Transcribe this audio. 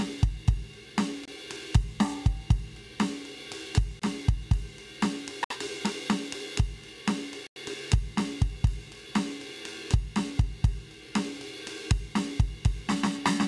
(no speech)